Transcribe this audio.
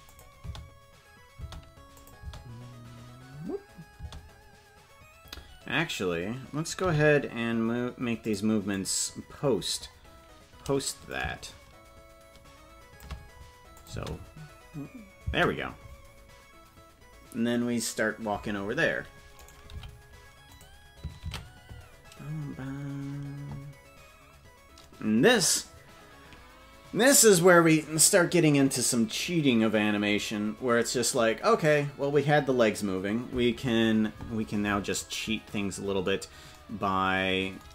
Actually, let's go ahead and make these movements post that. So, there we go. And then we start walking over there. And this is where we start getting into some cheating of animation, where it's just like, okay, well, we had the legs moving. We can now just cheat things a little bit by